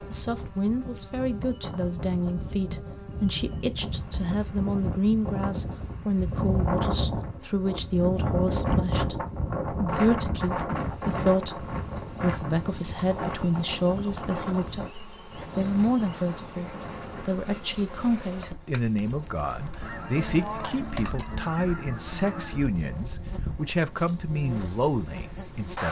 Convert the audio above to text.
The soft wind was very good to those dangling feet, and she itched to have them on the green grass or in the cool waters through which the old horse splashed. Furtively, he thought, with the back of his head between his shoulders as he looked up. They were more than vertical. They were actually concave. In the name of God, they seek to keep people tied in sex unions which have come to mean loathing instead